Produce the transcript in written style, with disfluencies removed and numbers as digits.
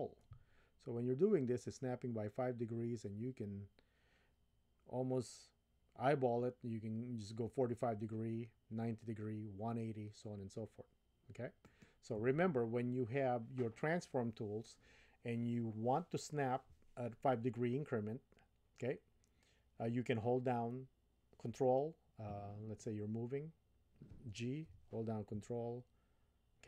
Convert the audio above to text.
So when you're doing this, it's snapping by 5 degrees, and you can almost eyeball it. You can just go 45 degree, 90 degree, 180, so on and so forth. Okay, so remember, when you have your transform tools and you want to snap at 5 degree increment, okay, you can hold down Control. Let's say you're moving, G, hold down Control,